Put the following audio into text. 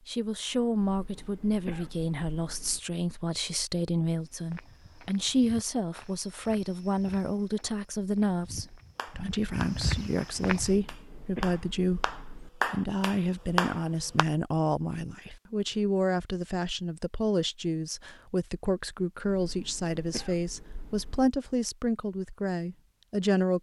She was sure Margaret would never regain her lost strength while she stayed in Wilton, and she herself was afraid of one of her old attacks of the nerves. 20 francs, Your Excellency, replied the Jew, and I have been an honest man all my life, which he wore after the fashion of the Polish Jews, with the corkscrew curls each side of his face, was plentifully sprinkled with grey. A general